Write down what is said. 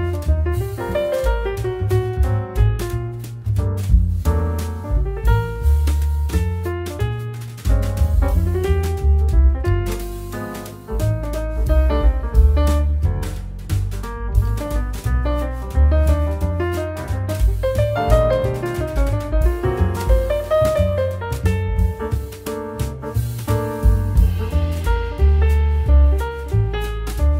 (no speech)